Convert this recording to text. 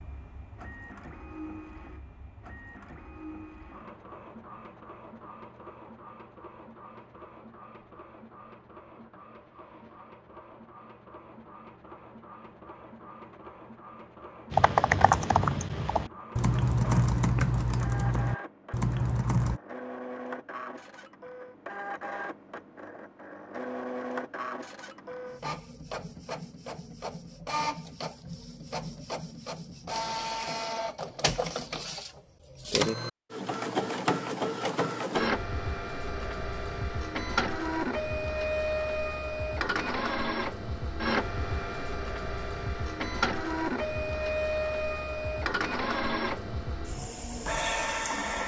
(no speech)